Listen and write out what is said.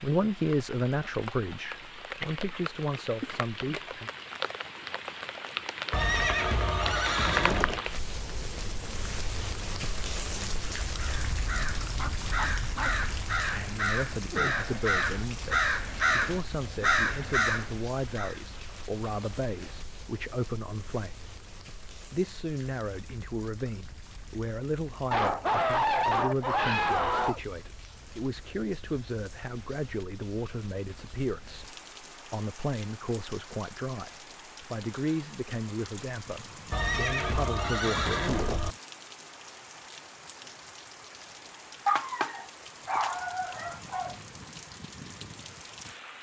When one hears of a natural bridge, one pictures to oneself some deep the birds and insects. Before sunset, we entered one of the wide valleys, or rather bays, which open on flame. This soon narrowed into a ravine, where a little higher up, the Will of the Chinswell was situated. It was curious to observe how gradually the water made its appearance. On the plain, the course was quite dry. By degrees, it became a little damper. Then puddles of water appeared.